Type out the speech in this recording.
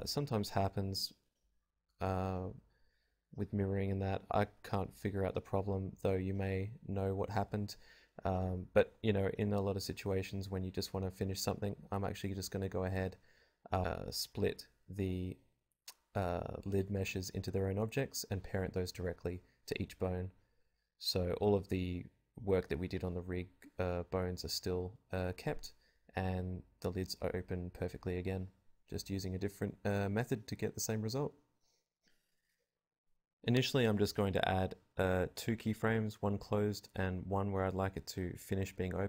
sometimes happens with mirroring, and that I can't figure out the problem, though you may know what happened. But you know, in a lot of situations when you just want to finish something, I'm actually just going to go ahead, split the lid meshes into their own objects and parent those directly to each bone. So all of the work that we did on the rig bones are still kept, and the lids are open perfectly again, just using a different method to get the same result. Initially, I'm just going to add 2 keyframes, one closed and one where I'd like it to finish being open.